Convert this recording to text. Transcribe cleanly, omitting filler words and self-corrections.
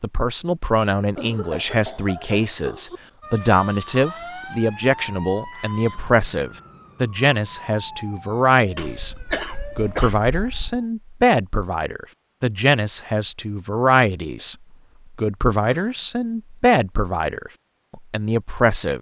The personal pronoun in English has three cases: the dominative, the objectionable, and the oppressive. The genus has two varieties: good providers and bad providers. The genus has two varieties: good providers and bad providers. And the oppressive.